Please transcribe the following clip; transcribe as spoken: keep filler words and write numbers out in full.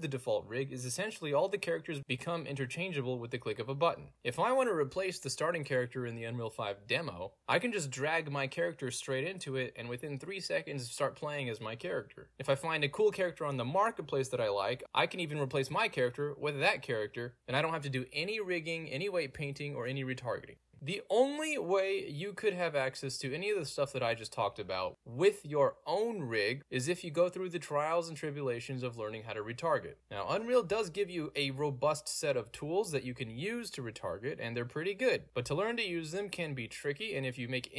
The default rig is essentially all the characters become interchangeable with the click of a button. If I want to replace the starting character in the Unreal five demo, I can just drag my character straight into it and within three seconds start playing as my character. If I find a cool character on the marketplace that I like, I can even replace my character with that character, and I don't have to do any rigging, any weight painting, or any retargeting. The only way you could have access to any of the stuff that I just talked about with your own rig is if you go through the trials and tribulations of learning how to retarget. Now, Unreal does give you a robust set of tools that you can use to retarget, and they're pretty good, but to learn to use them can be tricky, and if you make